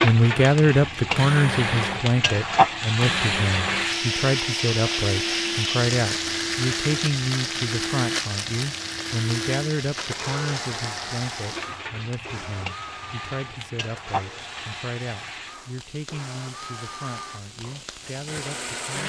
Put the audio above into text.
When we gathered up the corners of his blanket and lifted him, he tried to sit upright and cried out, "You're taking me to the front, aren't you?" When we gathered up the corners of his blanket and lifted him, he tried to sit upright and cried out, "You're taking me to the front, aren't you?" Gathered up the corners